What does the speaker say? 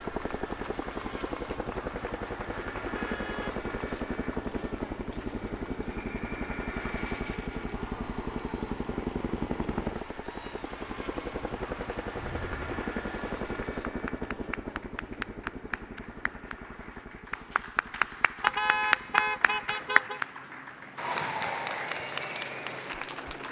(no speech)